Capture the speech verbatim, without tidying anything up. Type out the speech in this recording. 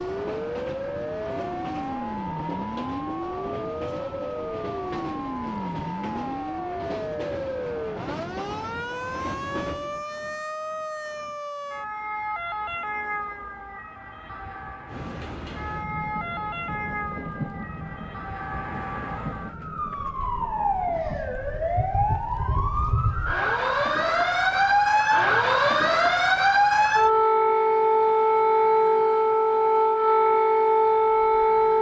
(no speech)